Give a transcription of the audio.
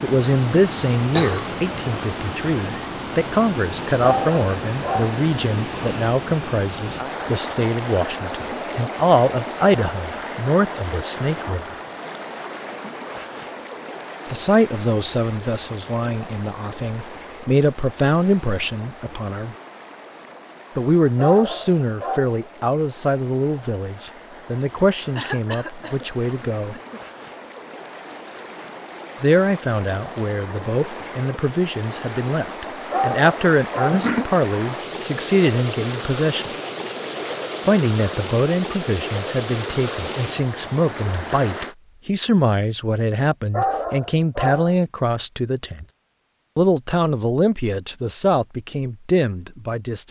It was in this same year, 1853, that Congress cut off from Oregon the region that now comprises the state of Washington and all of Idaho north of the Snake River. The sight of those 7 vessels lying in the offing made a profound impression upon our. But we were no sooner fairly out of sight of the little village than the question came up which way to go. There I found out where the boat and the provisions had been left, and after an earnest parley succeeded in getting possession. Finding that the boat and provisions had been taken and seeing Smoke in the bight, he surmised what had happened and came paddling across to the tent. The little town of Olympia to the south became dimmed by distant